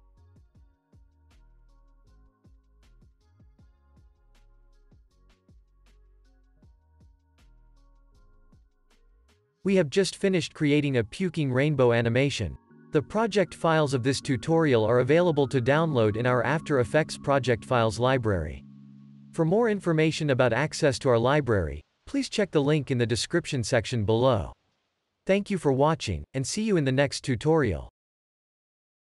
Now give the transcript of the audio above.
We have just finished creating a puking rainbow animation. The project files of this tutorial are available to download in our After Effects project files library. For more information about access to our library, please check the link in the description section below. Thank you for watching, and see you in the next tutorial.